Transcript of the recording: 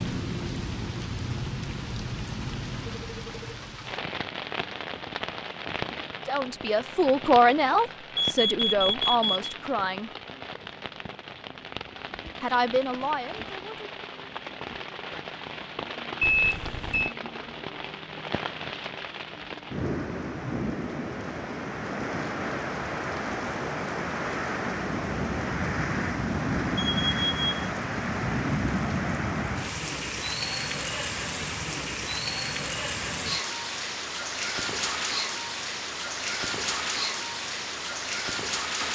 Don't be a fool, Coronel, said Udo, almost crying. Had I been a lion, there would have...